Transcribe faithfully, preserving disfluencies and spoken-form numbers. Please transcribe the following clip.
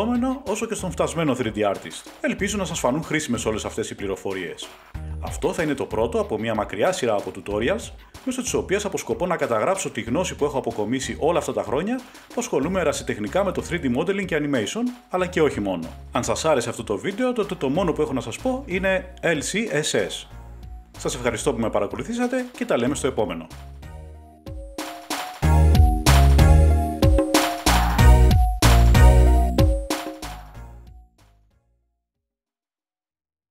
όσο και στον φτασμένο θρι ντι Artist. Ελπίζω να σας φανούν χρήσιμες όλες αυτές οι πληροφορίες. Αυτό θα είναι το πρώτο από μια μακριά σειρά από tutorials, μέσω της οποίας αποσκοπώ να καταγράψω τη γνώση που έχω αποκομίσει όλα αυτά τα χρόνια που ασχολούμαι ερασιτεχνικά με το θρι ντι modeling και animation, αλλά και όχι μόνο. Αν σας άρεσε αυτό το βίντεο, τότε το μόνο που έχω να σας πω είναι ελ σι ες ες. Σας ευχαριστώ που με παρακολουθήσατε και τα λέμε στο επόμενο.